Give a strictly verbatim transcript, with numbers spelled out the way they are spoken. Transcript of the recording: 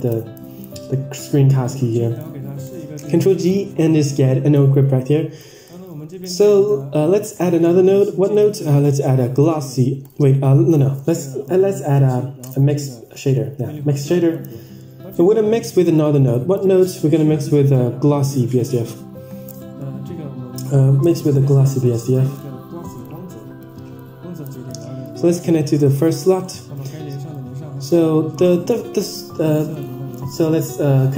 the the screencast key here. Control G and just get a node grip right here. So uh, let's add another node. What node? Uh, let's add a glossy. Wait, uh, no, no. Let's uh, let's add a, a mix shader. Yeah, mix shader. And we're gonna mix with another node. What nodes? We're gonna mix with a glossy B S D F. Uh, mix with a glossy B S D F. So let's connect to the first slot. So the the, the uh, so let's uh,